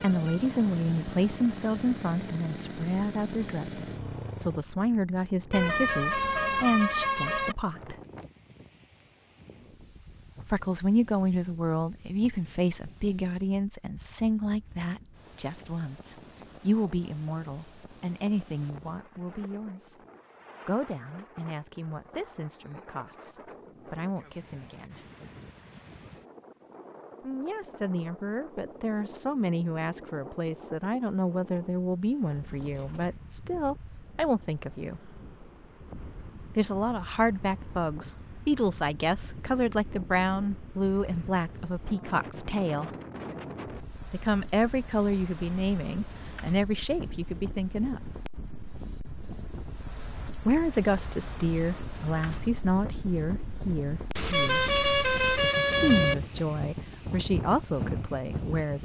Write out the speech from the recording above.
And the ladies in waiting placed themselves in front and then spread out their dresses. So the swineherd got his 10 kisses, and she got the pot. Freckles, when you go into the world, if you can face a big audience and sing like that just once, you will be immortal, and anything you want will be yours. Go down and ask him what this instrument costs, but I won't kiss him again. Yes, said the Emperor, but there are so many who ask for a place that I don't know whether there will be one for you, but still, I will think of you. There's a lot of hard-backed bugs, beetles I guess, colored like the brown, blue, and black of a peacock's tail. They come every color you could be naming, and every shape you could be thinking up. Where is Augustus, dear? Alas, he's not here. It's a team with joy, where she also could play Where's